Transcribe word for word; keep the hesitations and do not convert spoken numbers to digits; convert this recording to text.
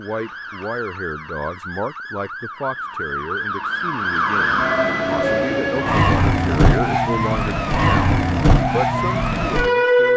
white, wire-haired dogs marked like the fox terrier and exceedingly game. Possibly the Oklahoma terrier is no longer to be found, but some